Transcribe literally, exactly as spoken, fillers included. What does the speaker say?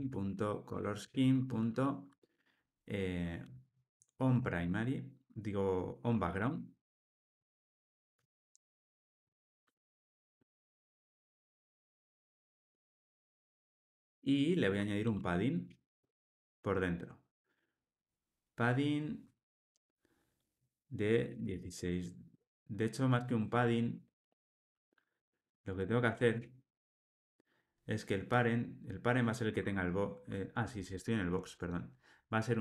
punto color scheme punto eh, on primary, digo on background. Y le voy a añadir un padding por dentro. Padding de dieciséis. De hecho, más que un padding, lo que tengo que hacer es que el parent, el parent va a ser el que tenga el box. Eh, ah, sí, sí, estoy en el box, perdón. Va a ser